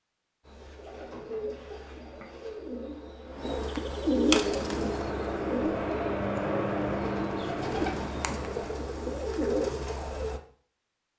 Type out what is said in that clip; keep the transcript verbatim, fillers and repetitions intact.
(no speech)